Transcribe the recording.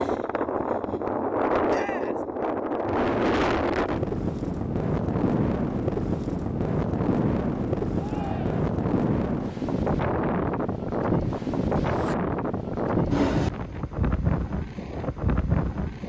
Yes.